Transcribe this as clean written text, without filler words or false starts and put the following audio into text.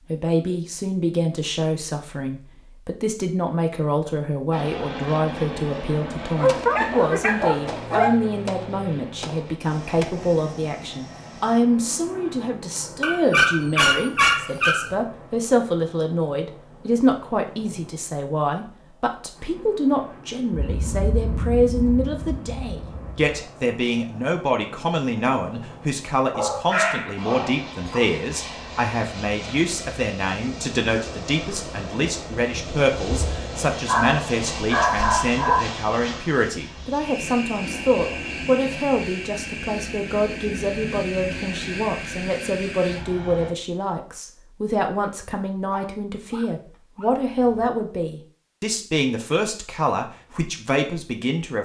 Her baby soon began to show suffering, but this did not make her alter her way or drive her to appeal to Tom. It was, indeed, only in that moment she had become capable of the action. "I am sorry to have disturbed you, Mary," said Hesper, herself a little annoyed. It is not quite easy to say why, but people do not generally say their prayers in the middle of the day. Yet there being no body commonly known whose colour is constantly more deep than theirs, I have made use of their name to denote the deepest and least reddish purples, such as manifestly transcend their colour in purity. But I have sometimes thought, what if hell be just a place where God gives everybody everything she wants and lets everybody do whatever she likes, without once coming nigh to interfere? What a hell that would be! This being the first colour which vapours begin to